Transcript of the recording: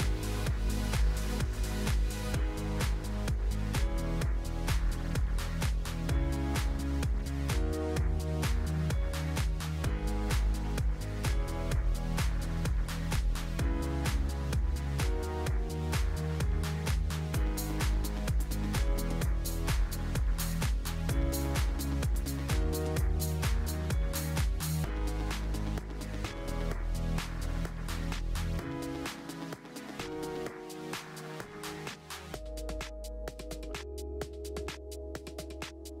(no speech)